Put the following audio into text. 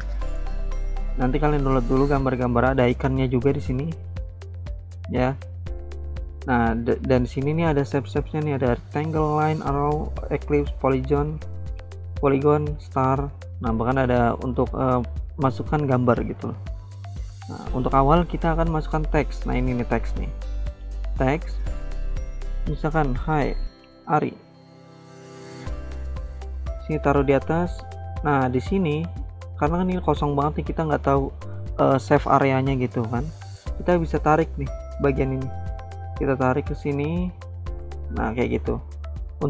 Nanti kalian download dulu gambar-gambar, ada ikannya juga di sini ya. Nah, dan sini nih ada shape-shapesnya nih, ada rectangle, line, arrow, ellipse, polygon, star. Nah, bahkan ada untuk masukkan gambar gitu. Nah, untuk awal kita akan masukkan teks. Nah, ini nih teks nih. Teks misalkan hai Ari. Sini taruh di atas. Nah, di sini karena kan ini kosong banget nih, kita nggak tahu save areanya gitu kan. Kita bisa tarik nih bagian ini. Kita tarik ke sini. Nah, kayak gitu.